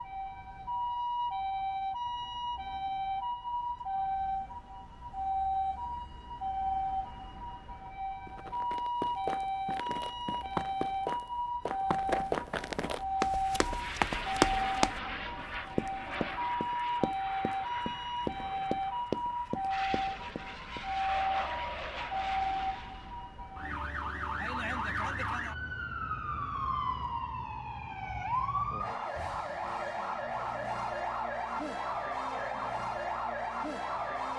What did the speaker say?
(no speech)